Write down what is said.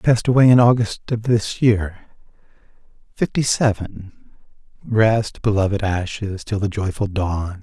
passed away in August of this year. 57. Rest, beloved ashes, till the joyful dawn.